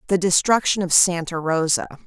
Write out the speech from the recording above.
The destruction of Santa Rosa.